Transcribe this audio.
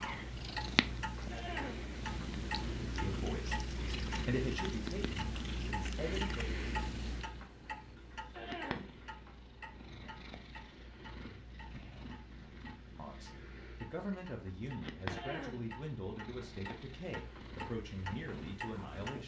And if it should be paid, it's heavily paid. The government of the Union has gradually dwindled into a state of decay, approaching nearly to annihilation.